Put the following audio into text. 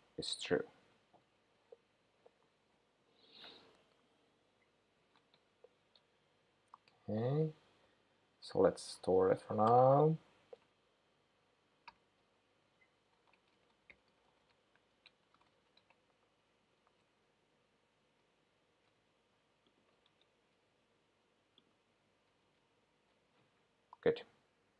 is true. Okay, so let's store it for now. Good.